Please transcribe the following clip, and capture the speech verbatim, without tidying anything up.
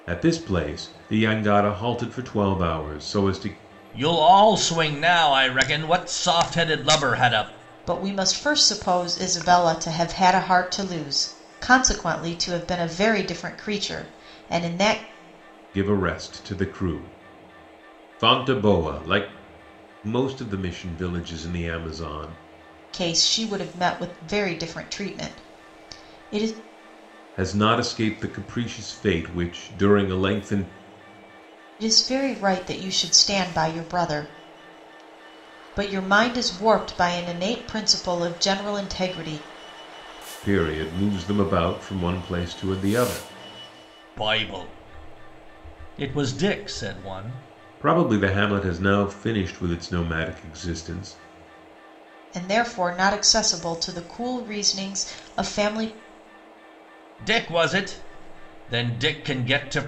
At this place, the jangada halted for twelve hours, so as to... You'll all swing now, I reckon. What soft-headed lubber had up? But we must first suppose Isabella to have had a heart to lose, consequently to have been a very different creature, and in that... Give a rest to the crew. Fontaboa, like most of the mission villages in the Amazon, case she would have met with very different treatment. It is... has not escaped the capricious fate which, during a lengthened... It is very right that you should stand by your brother. But your mind is warped by an innate principle of general integrity. Period moves them about from one place to the other. Bible. It was Dick, said one. Probably the hamlet has now finished with its nomadic existence, and therefore not accessible to the cool reasonings of family... Dick, was it? Then Dick can get to